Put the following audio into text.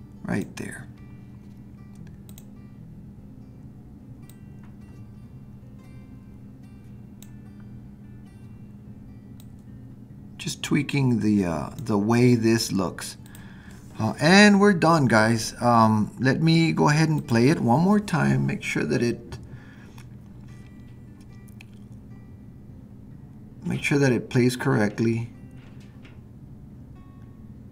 right there. Just tweaking the way this looks. And we're done, guys. Let me go ahead and play it one more time. Make sure that it plays correctly.